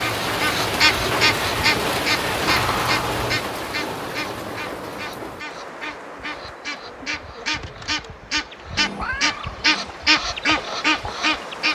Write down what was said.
(no speech)